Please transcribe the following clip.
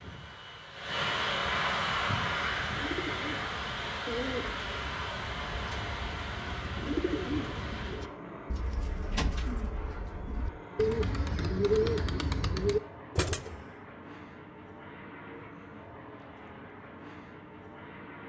(no speech)